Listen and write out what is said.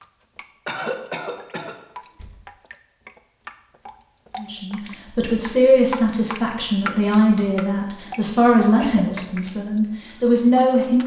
but with serious satisfaction at the idea that, as far as Latin was concerned, there was no hindrance